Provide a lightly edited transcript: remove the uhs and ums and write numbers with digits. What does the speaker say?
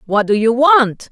What do you want?